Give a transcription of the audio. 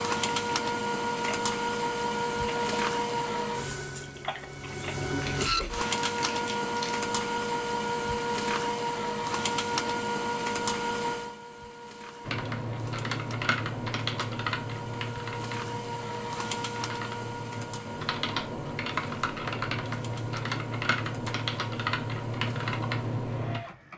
(no speech)